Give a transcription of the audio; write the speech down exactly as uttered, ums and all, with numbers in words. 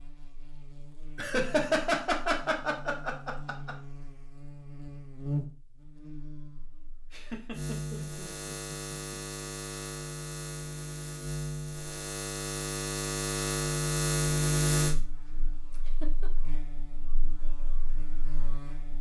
(no speech)